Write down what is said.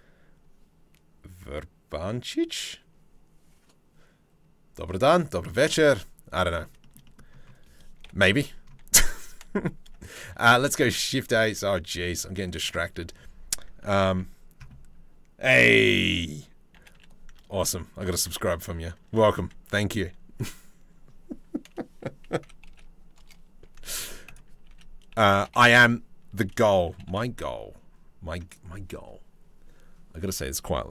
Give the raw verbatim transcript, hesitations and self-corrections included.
Vrbančič? Dobar dan, dobar večer. I don't know. Maybe. uh, let's go shift A. Oh, jeez, I'm getting distracted. Um, hey. Awesome. I got a subscribe from you. Welcome. Thank you. uh, I am the goal. My goal. My my goal. I gotta say this quietly.